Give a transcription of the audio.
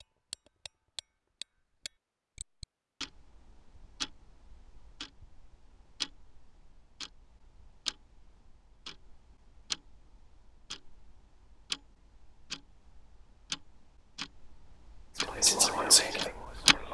Since I won't say anything.